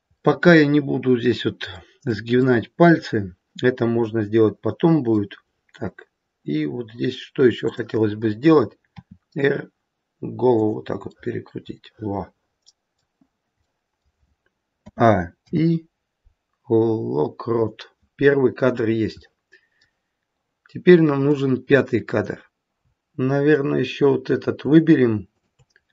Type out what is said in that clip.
Пока я не буду здесь вот сгибать пальцы. Это можно сделать потом будет. Так. И вот здесь что еще хотелось бы сделать. Голову вот так вот перекрутить. Во. И локрот. Первый кадр есть. Теперь нам нужен 5-й кадр. Наверное, еще вот этот выберем.